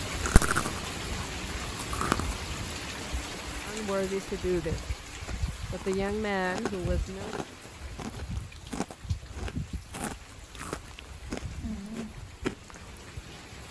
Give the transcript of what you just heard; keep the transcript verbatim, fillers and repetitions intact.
Unworthy to do this. But the young man who was no...